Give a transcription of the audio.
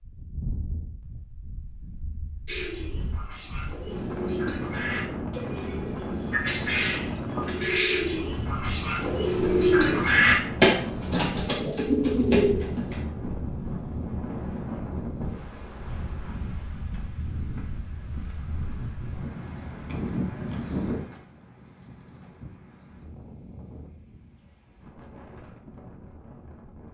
(no speech)